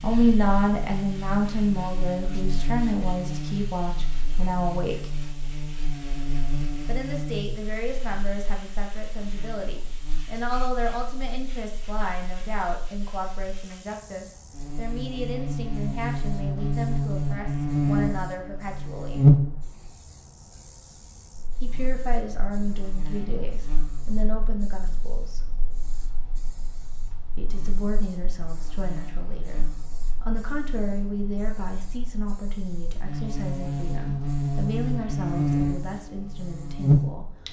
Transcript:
only Nod and the mountain mulgar whose turn it was to keep watch were now awake. But in the state, the various members have a separate sensibility, and although their ultimate interests lie, no doubt, in cooperation and justice, their immediate instinct and passion may lead them to oppress one another perpetually. He purified his army during 3 days, and then opened the Gospels to subordinate ourselves to our natural leader. On the contrary, we thereby seize an opportunity to exercise our freedom, availing ourselves of the best instrument obtainable,